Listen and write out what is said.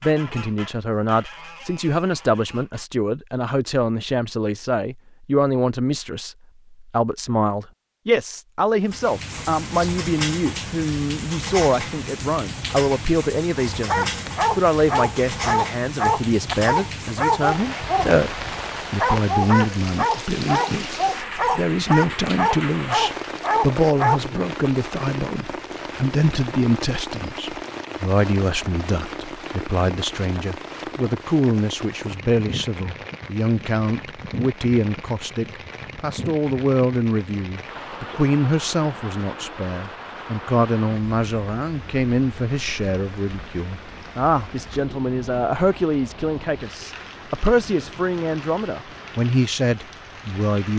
Then, continued Chateau Renard, since you have an establishment, a steward, and a hotel in the Champs-Élysées, you only want a mistress. Albert smiled. Yes, Ali himself, my Nubian muse, whom you saw, I think, at Rome. I will appeal to any of these gentlemen. Could I leave my guest in the hands of a hideous bandit, as you term him? Sir, replied the wounded man, believe me, there is no time to lose. The ball has broken the thigh bone and entered the intestines. Why do you ask me that? Replied the stranger, with a coolness which was barely civil. The young count, witty and caustic, passed all the world in review. The Queen herself was not spared, and Cardinal Mazarin came in for his share of ridicule. Ah, this gentleman is a Hercules killing Cacus, a Perseus freeing Andromeda. When he said, "Why do you